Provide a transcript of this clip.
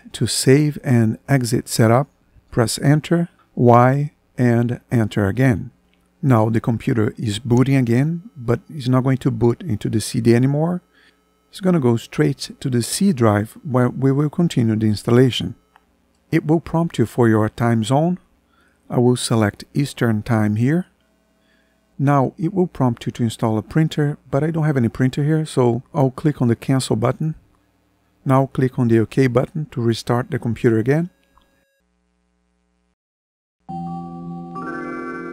To save and exit setup, press Enter, Y, and Enter again. Now the computer is booting again, but it's not going to boot into the CD anymore. It's going to go straight to the C drive where we will continue the installation. It will prompt you for your time zone. I will select Eastern Time here. Now it will prompt you to install a printer, but I don't have any printer here, so I'll click on the Cancel button. Now click on the OK button to restart the computer again.